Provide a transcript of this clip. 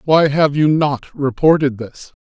Why have you not reported this?